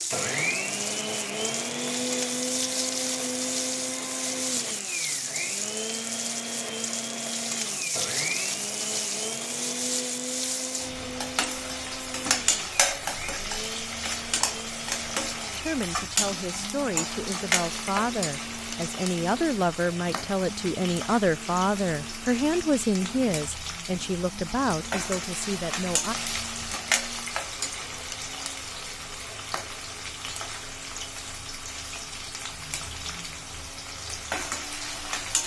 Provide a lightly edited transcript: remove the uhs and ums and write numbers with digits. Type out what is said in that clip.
Determined to tell his story to Isabel's father, as any other lover might tell it to any other father. Her hand was in his, and she looked about as though to see that no